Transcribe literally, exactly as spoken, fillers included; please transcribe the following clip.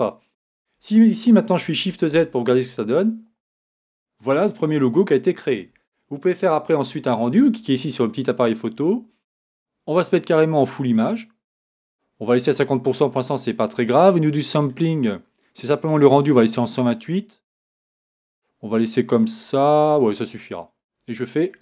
pas. Si, si maintenant je fais Shift Z pour regarder ce que ça donne, voilà le premier logo qui a été créé. Vous pouvez faire après ensuite un rendu, qui est ici sur le petit appareil photo. On va se mettre carrément en full image. On va laisser à cinquante pour cent pour l'instant, c'est pas très grave. Au niveau du sampling, c'est simplement le rendu, on va laisser en cent vingt-huit. On va laisser comme ça, ouais, ça suffira. Et je fais